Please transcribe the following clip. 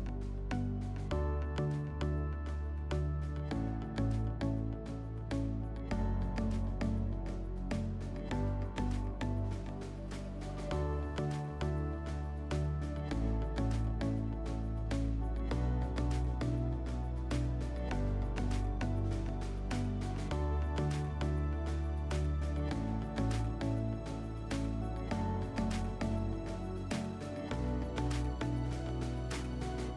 (no speech)